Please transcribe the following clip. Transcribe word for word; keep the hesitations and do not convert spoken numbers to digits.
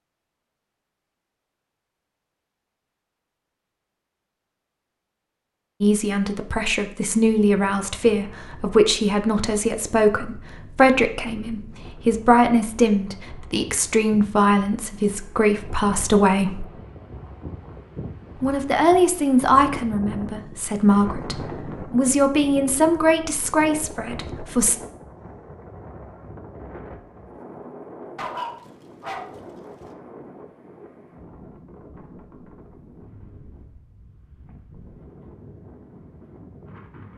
Easy under the pressure of this newly aroused fear, of which he had not as yet spoken, Frederick came in. His brightness dimmed, but the extreme violence of his grief passed away. "One of the earliest things I can remember," said Margaret, "was your being in some great disgrace, Fred, for..."